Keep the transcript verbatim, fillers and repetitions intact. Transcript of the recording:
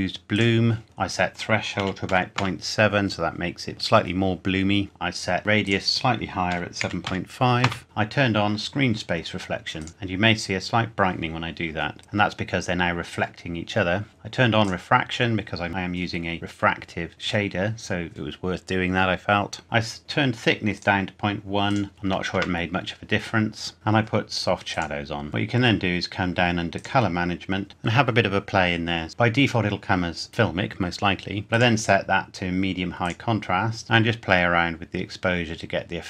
Used bloom, I set threshold to about zero point seven, so that makes it slightly more bloomy. I set radius slightly higher at seven point five. I turned on screen space reflection, and you may see a slight brightening when I do that, and that's because they're now reflecting each other. I turned on refraction because I am using a refractive shader, so it was worth doing that, I felt. I turned thickness down to zero point one. I'm not sure it made much of a difference, and I put soft shadows on. What you can then do is come down under color management and have a bit of a play in there. By default it'll come as filmic most likely, but I then set that to medium high contrast and just play around with the exposure to get the effect